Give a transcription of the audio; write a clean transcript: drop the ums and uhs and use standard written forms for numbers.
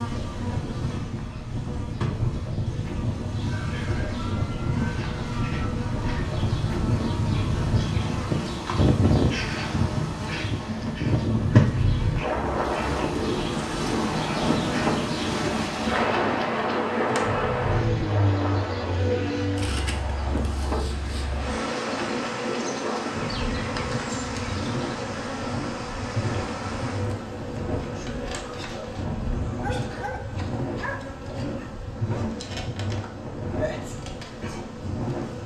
(no speech)